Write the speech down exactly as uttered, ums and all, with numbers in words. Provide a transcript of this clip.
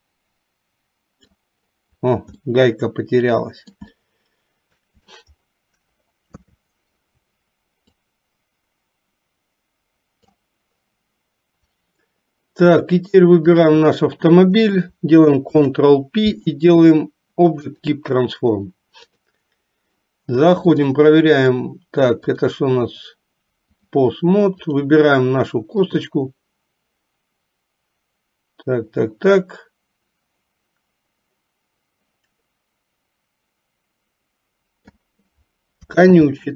О, гайка потерялась. Так, и теперь выбираем наш автомобиль, делаем контрол пи и делаем Object Keep Transform. Заходим, проверяем. Так, это что у нас? Pose Mode. Выбираем нашу косточку. Так, так, так. Конючит.